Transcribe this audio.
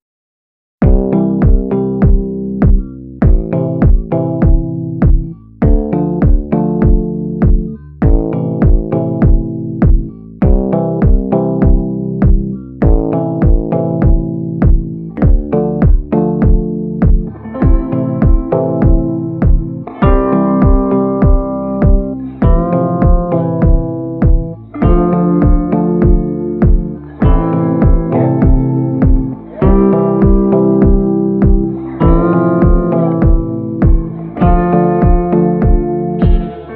(no speech)